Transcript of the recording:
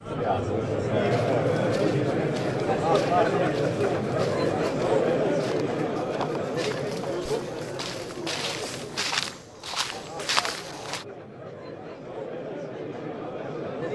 (no speech)